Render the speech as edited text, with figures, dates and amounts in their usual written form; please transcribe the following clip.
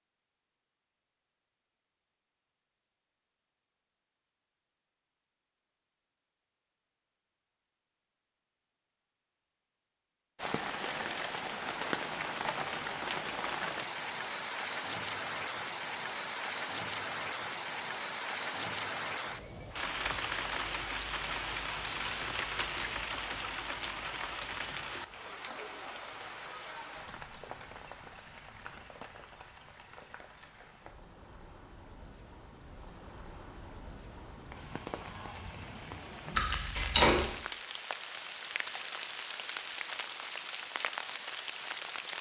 (no speech)